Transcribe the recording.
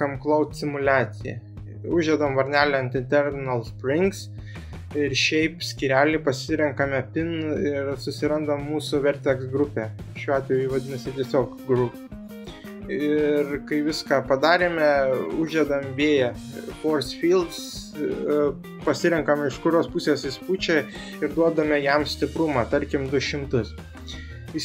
Cloud simulaciją. Uždedam varnelę ant Eternal Springs ir šiaip skyrelį pasirenkame pin ir susirandam mūsų Vertex grupę. Šiuo atveju vadinasi tiesiog group. Ir kai viską padarėme, uždedam vėją Force Fields, pasirenkame iš kurios pusės jis pučia ir duodame jam stiprumą, tarkim 200.